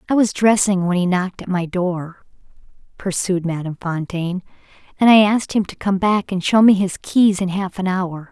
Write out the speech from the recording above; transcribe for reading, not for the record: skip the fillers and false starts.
I was dressing when he knocked at my door," pursued Madame Fontaine, "and I asked him to come back and show me his keys in half an hour.